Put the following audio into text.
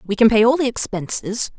We can pay all the expenses,